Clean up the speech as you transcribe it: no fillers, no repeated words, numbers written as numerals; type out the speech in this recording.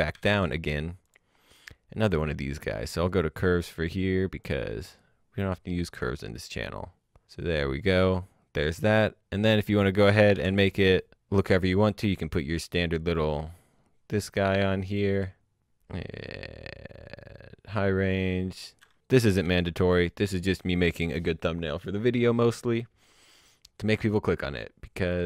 back down again. Another one of these guys. So I'll go to curves for here because we don't have to use curves in this channel. So there we go. There's that. And then if you want to go ahead and make it look however you want to, you can put your standard little, this guy on here. And high range. This isn't mandatory. This is just me making a good thumbnail for the video mostly, to make people click on it, because